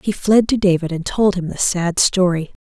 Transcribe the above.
he fled to David and told him the sad story.